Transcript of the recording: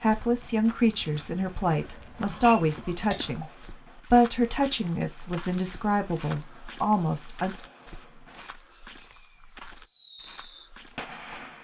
Hapless young creatures in her plight must always be touching, but her touchingness was indescribable, almost